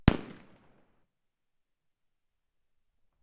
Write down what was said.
(no speech)